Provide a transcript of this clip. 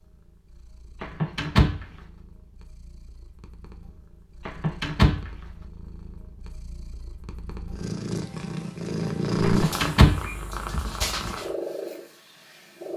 (no speech)